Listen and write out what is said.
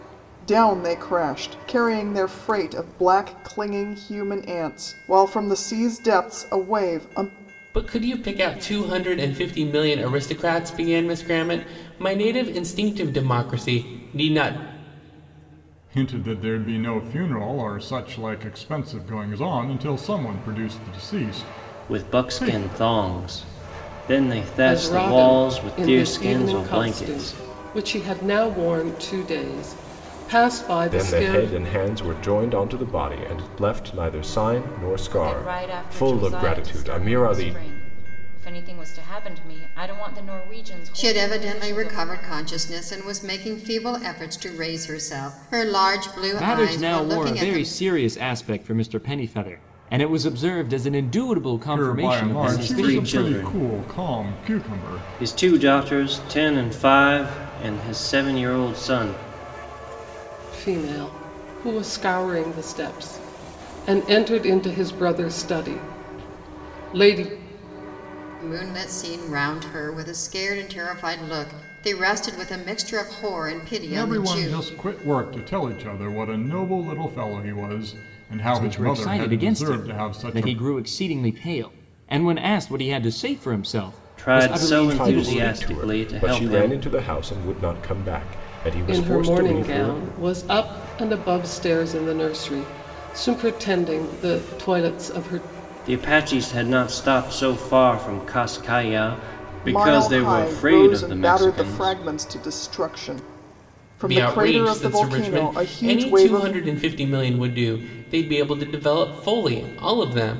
Down they crashed, carrying their freight of black, clinging human ants, while from the sea's depths a wave... "But could you pick out 250 million aristocrats?" began Miss Grammont. "My native instinctive democracy need not..." "Hinted that there'd be no funeral or such like expensive goings-on until someone produced the deceased. With buckskin thongs. Then they thatched the walls with deerskins or blankets." Which he had now worn 2 days. Passed by the scared... Then the head and hands were joined onto the body, and it left neither sign nor scar. Full of gratitude, Amir Ali... If anything was to happen to me, I don't want the Norwegians... She had evidently recovered consciousness and was making feeble efforts to raise herself. Her large blue eyes Matters now wore a very serious aspect for Mr. Pennyfeather, and it was observed as an indubitable confirmation of his 3 children. Cool, calm cucumber. His 2 daughters, 10 and 5, and his 7-year-old son. Female, who was scouring the steps, and entered into his brother's study. Lady... Moonlit scene round her with a scared and terrified look. They rested with a mixture of horror and pity on the Jew. Everyone just quit work to tell each other what a noble little fellow he was, and how his mother had deserved to have such a... That he grew exceedingly pale, and when asked what he had to say for himself, tried so enthusiastically to help him. But she ran into the house and would not come back. And he was in her morning gown, was up and above stairs in the nursery, superintending the toilets of her... The Apaches had not stopped so far from Cascaya because they were afraid of the Mexicans. The fragments to destruction. From the crater of the volcano, a huge wave of... Any 250 million would do. They'd be able to develop fully, all of them.